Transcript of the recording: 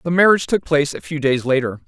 The marriage took place a few days later.